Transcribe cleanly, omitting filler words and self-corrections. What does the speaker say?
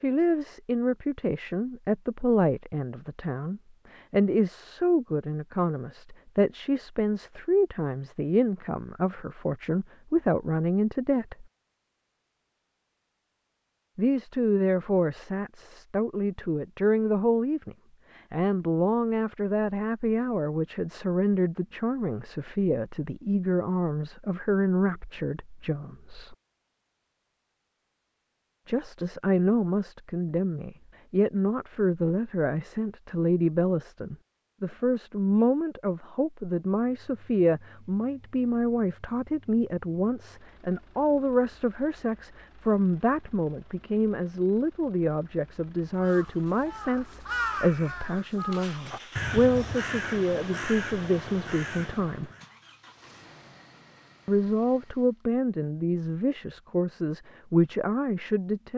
She lives in reputation at the polite end of the town, and is so good an economist that she spends 3 times the income of her fortune without running into debt. These two, therefore, sat stoutly to it during the whole evening, and long after that happy hour which had surrendered the charming Sophia to the eager arms of her enraptured Jones. Justice, I know, must condemn me, yet not for the letter I sent to Lady Bellaston. The first moment of hope that my Sophia might be my wife taught it me at once, and all the rest of her sex from that moment became as little the objects of desire to my sense as of passion to my heart. Well, for Sophia, the proof of this must be from time. Resolved to abandon these vicious courses which I should detest